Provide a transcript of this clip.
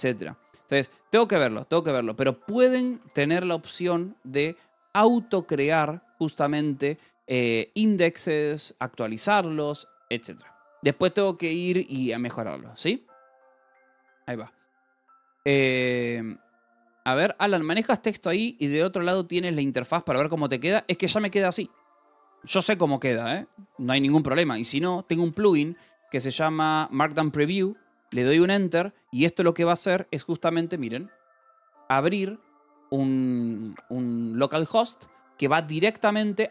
etc. Entonces, tengo que verlo, pero pueden tener la opción de autocrear justamente indexes, actualizarlos, etc. Después tengo que ir y a mejorarlos, ¿sí? Ahí va. A ver, Alan, manejas texto ahí y de otro lado tienes la interfaz para ver cómo te queda. Es que ya me queda así. Yo sé cómo queda, ¿eh? No hay ningún problema. Y si no, tengo un plugin que se llama Markdown Preview. Le doy un Enter y esto lo que va a hacer es justamente, miren, abrir un localhost que va directamente